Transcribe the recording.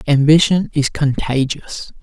Ambition is contagious.